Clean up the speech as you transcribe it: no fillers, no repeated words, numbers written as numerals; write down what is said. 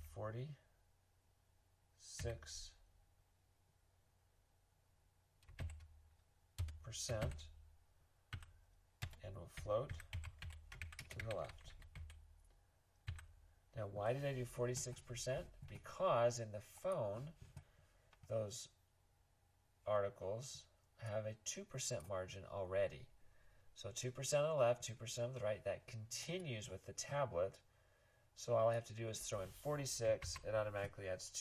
46%, and we'll float to the left. Now, why did I do 46%? Because in the phone, those articles have a 2% margin already. So 2% on the left, 2% on the right. That continues with the tablet. So all I have to do is throw in 46. It automatically adds